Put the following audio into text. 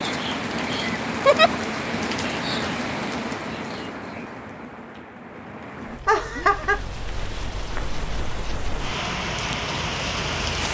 (no speech)